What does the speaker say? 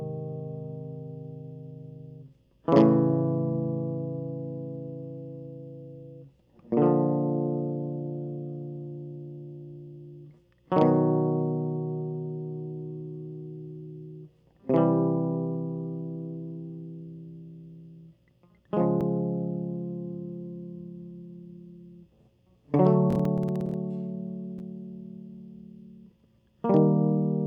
(no speech)